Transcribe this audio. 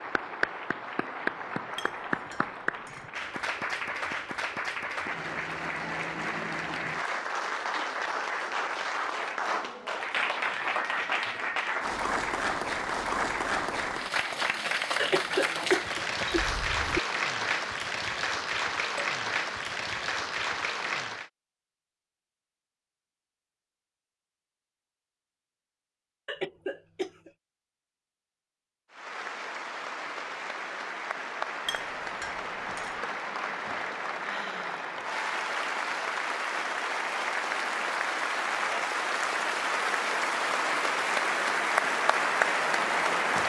(no speech)